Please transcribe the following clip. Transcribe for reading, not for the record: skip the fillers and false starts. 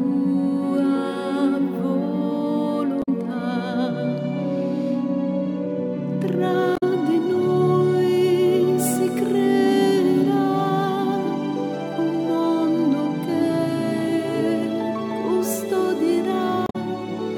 (no speech)